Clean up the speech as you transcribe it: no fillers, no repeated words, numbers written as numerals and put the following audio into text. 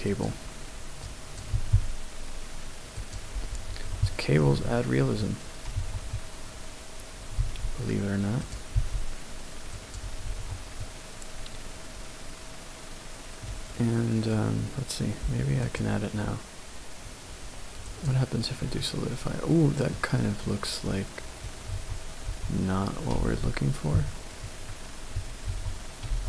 cable. Cables add realism, believe it or not. And let's see, maybe I can add it now. What happens if I do solidify? Ooh, that kind of looks like not what we're looking for.